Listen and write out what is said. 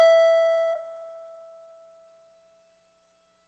(no speech)